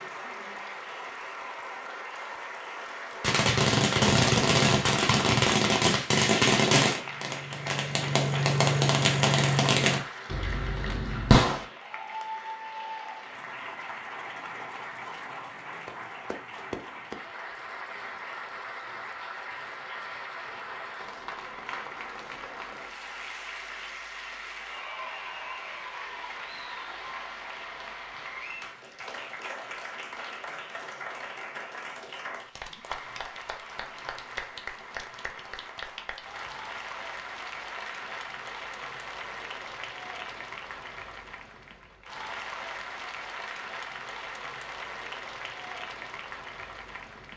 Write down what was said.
(no speech)